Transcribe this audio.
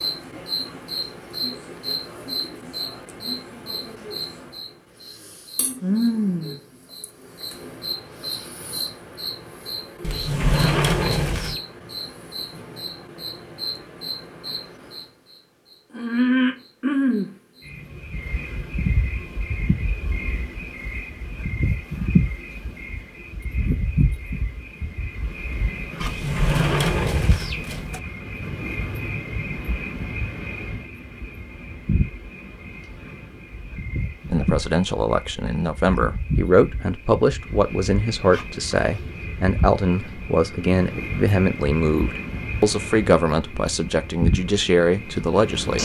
Presidential election in November. He wrote and published what was in his heart to say, and Alton was again vehemently moved. Of free government by subjecting the judiciary to the legislature.